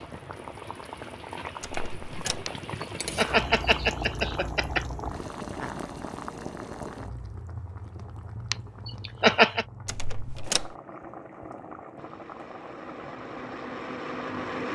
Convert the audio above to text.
(no speech)